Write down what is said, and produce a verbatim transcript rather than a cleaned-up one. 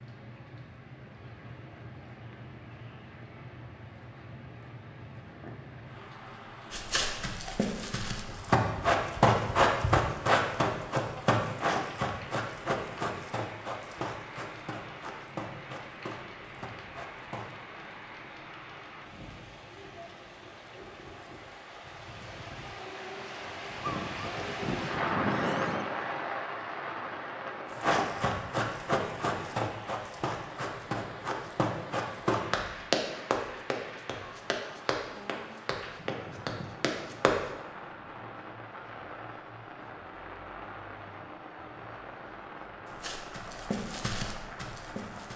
(no speech)